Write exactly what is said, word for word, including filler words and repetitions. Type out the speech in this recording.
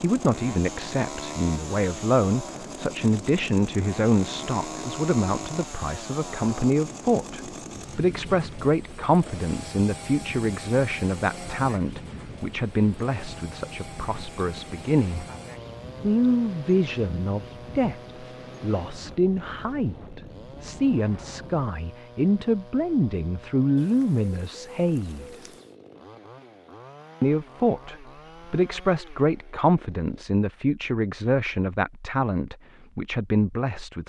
He would not even accept, in the way of loan, such an addition to his own stock as would amount to the price of a company of foot, but expressed great confidence in the future exertion of that talent which had been blessed with such a prosperous beginning. New vision of depth, lost in height, sea and sky interblending through luminous haze. Of foot, but expressed great confidence in the future exertion of that talent which had been blessed with